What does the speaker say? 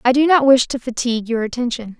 I do not wish to fatigue your attention.